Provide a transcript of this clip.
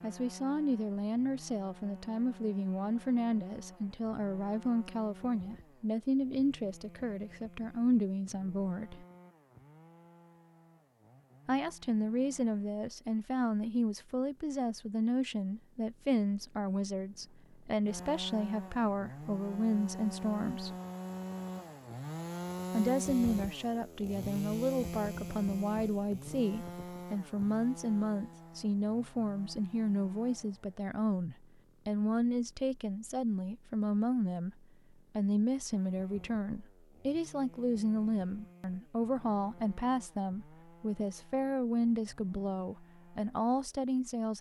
as we saw neither land nor sail from the time of leaving Juan Fernandez until our arrival in California, nothing of interest occurred except our own doings on board. I asked him the reason of this, and found that he was fully possessed with the notion that Finns are wizards, and especially have power over winds and storms. A dozen men are shut up together in a little bark upon the wide sea, and for months and months see no forms and hear no voices but their own, and one is taken suddenly from among them, and they miss him at every turn. It is like losing a limb, overhaul and pass them, with as fair a wind as could blow, and all studding sails